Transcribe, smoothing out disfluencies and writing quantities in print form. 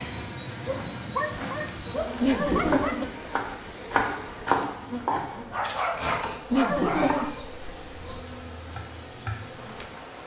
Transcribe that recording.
(no speech)